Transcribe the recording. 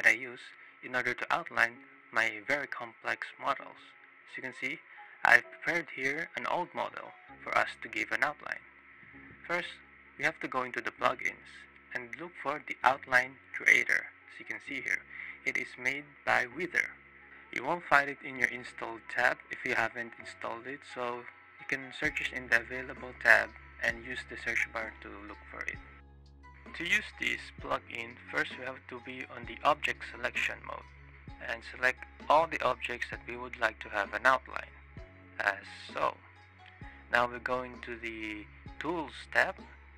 that I use in order to outline my very complex models. As you can see, I've prepared here an old model for us to give an outline. First, we have to go into the plugins and look for the Outline Creator. As you can see here, it is made by Wither. You won't find it in your installed tab if you haven't installed it, so you can search in the available tab and use the search bar to look for it. To use this plugin, first we have to be on the object selection mode and select all the objects that we would like to have an outline, as so. Now we're going to the Tools tab